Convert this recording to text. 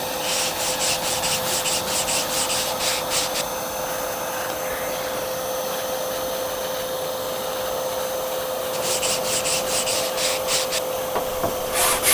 (no speech)